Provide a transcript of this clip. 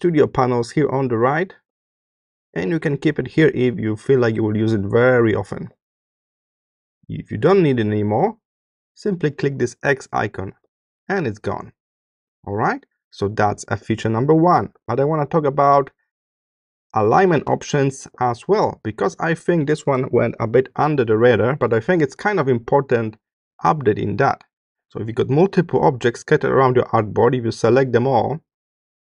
studio panels here on the right, and you can keep it here if you feel like you will use it very often. If you don't need it anymore, simply click this X icon and it's gone. Alright, so that's a feature number 1. But I want to talk about alignment options as well, because I think this one went a bit under the radar, but I think it's kind of important update in that. So if you got multiple objects scattered around your artboard, if you select them all,